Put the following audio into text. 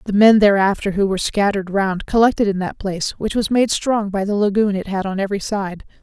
The men thereafter who were scattered round collected in that place, which was made strong by the lagoon it had on every side.